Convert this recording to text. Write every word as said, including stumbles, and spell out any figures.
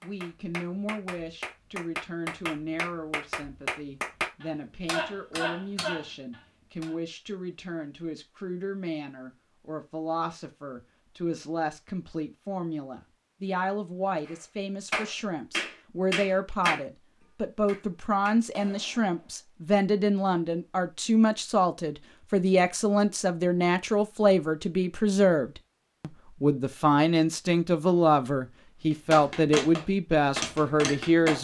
we can no more wish to return to a narrower sympathy than a painter or a musician can wish to return to his cruder manner, or a philosopher to his less complete formula. The Isle of Wight is famous for shrimps, where they are potted, but both the prawns and the shrimps vended in London are too much salted for the excellence of their natural flavor to be preserved. With the fine instinct of a lover, he felt that it would be best for her to hear his